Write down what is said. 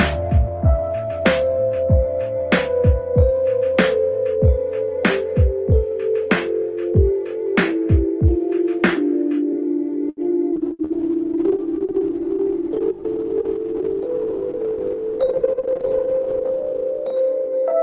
(no speech)